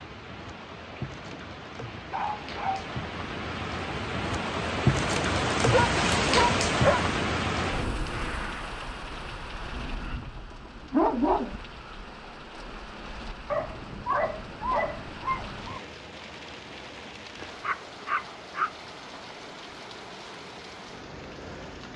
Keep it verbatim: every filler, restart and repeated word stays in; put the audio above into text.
(no speech)